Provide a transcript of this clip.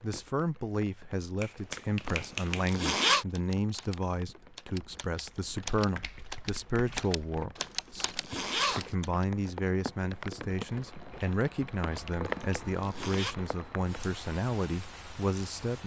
This firm belief has left its impress on language and the names devised to express the supernal, the spiritual worlds, to combine these various manifestations and recognize them as the operations of one personality was a step